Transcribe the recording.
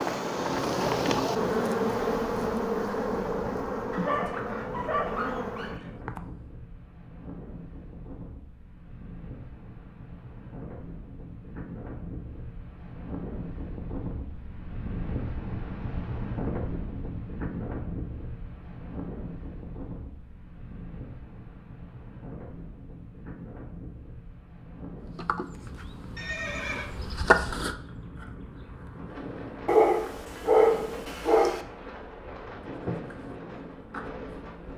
(no speech)